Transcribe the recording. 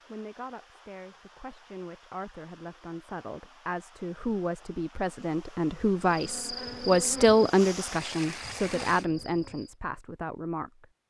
When they got upstairs, the question which Arthur had left unsettled, as to who was to be president and who vice, was still under discussion, so that Adam's entrance passed without remark.